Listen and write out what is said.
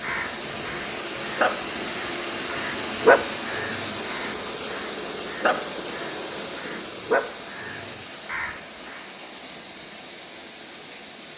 (no speech)